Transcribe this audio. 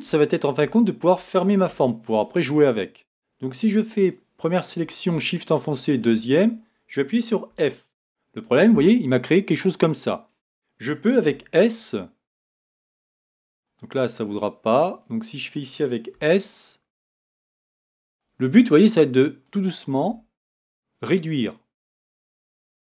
ça va être en fin de compte de pouvoir fermer ma forme pour après jouer avec. Donc si je fais première sélection, Shift enfoncé, deuxième, je vais appuyer sur F. Le problème, vous voyez, il m'a créé quelque chose comme ça. Je peux avec S, donc là ça ne voudra pas, donc si je fais ici avec S, le but, vous voyez, ça va être de tout doucement réduire.